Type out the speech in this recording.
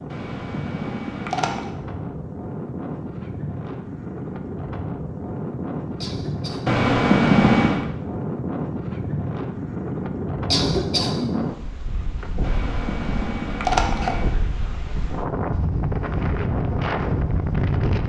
(no speech)